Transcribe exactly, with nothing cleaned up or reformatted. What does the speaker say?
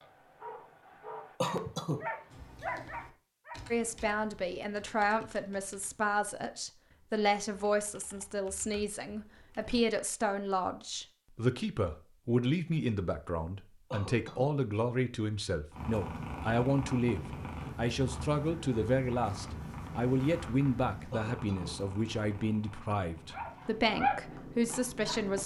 Curious Bounderby and the triumphant Missus Sparsit, the latter voiceless and still sneezing, appeared at Stone Lodge. The keeper would leave me in the background and take all the glory to himself. No, I want to live. I shall struggle to the very last. I will yet win back the happiness of which I've been deprived. The bank, whose suspicion was